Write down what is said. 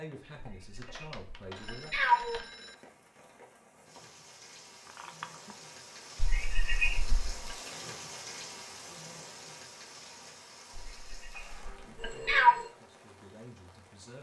Play with happiness as a child plays with it.